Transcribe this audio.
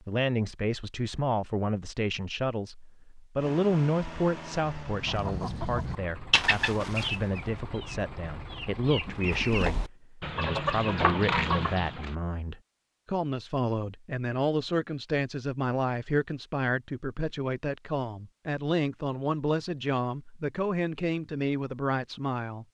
The landing space was too small for one of the station's shuttles, but a little Northport-Southport shuttle was parked there after what must have been a difficult set-down. It looked reassuring, and was probably written with that in mind. Calmness followed, and then all the circumstances of my life here conspired to perpetuate that calm. At length, on one blessed jom, the Kohen came to me with a bright smile.